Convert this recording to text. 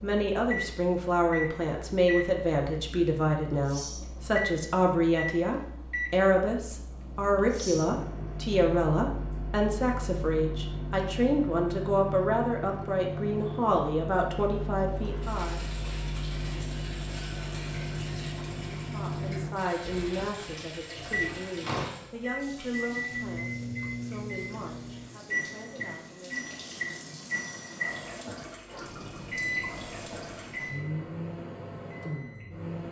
Many other spring flowering plants may with advantage be divided now, such as Aubrietia, Arabis, Auricula, Tiarella, and Saxifrage. I trained one to go up a rather upright green holly about 25 feet high. Top and sides and masses of its pretty bloom. The young primrose plant, sown in March, have been planted out in their...